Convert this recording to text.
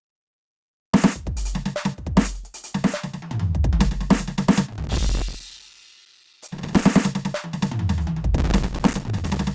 (no speech)